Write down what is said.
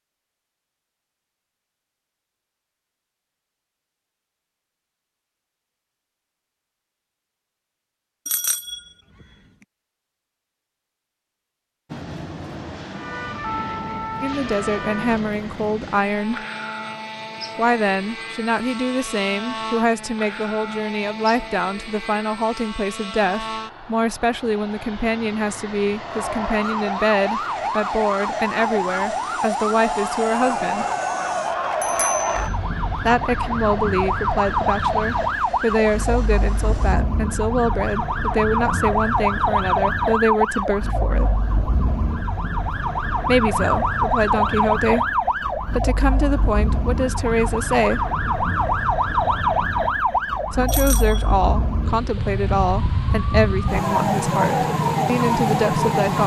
In the desert and hammering cold iron. Why then, should not he do the same, who has to make the whole journey of life down to the final halting place of death, more especially when the companion has to be his companion in bed, at board, and everywhere, as the wife is to her husband? That I can well believe, replied the bachelor, for they are so good and so fat, and so well bred, that they would not say one thing for another, though they were to burst for it. Maybe so, replied Don Quixote. But to come to the point, what does Teresa say? Sancho observed all, contemplated all, and everything on his heart. Lean into the depths of thy thoughts.